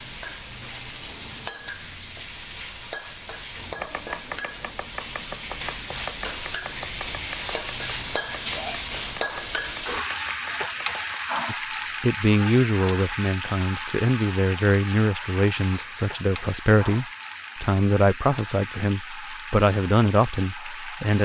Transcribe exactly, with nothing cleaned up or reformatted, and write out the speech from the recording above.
It being usual with mankind to envy their very nearest relations such their prosperity, time that I prophesied for him, but I have done it often, and as